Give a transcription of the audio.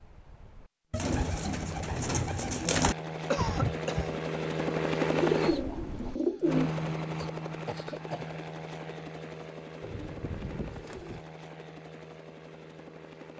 (no speech)